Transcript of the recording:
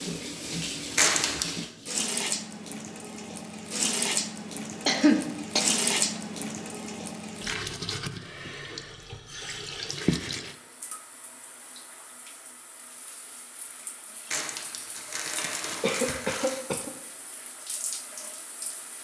(no speech)